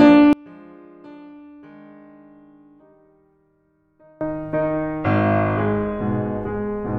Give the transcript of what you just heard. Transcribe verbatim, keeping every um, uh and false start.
(no speech)